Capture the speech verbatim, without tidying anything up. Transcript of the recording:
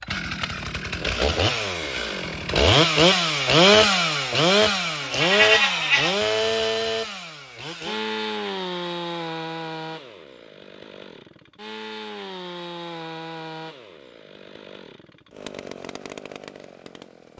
(no speech)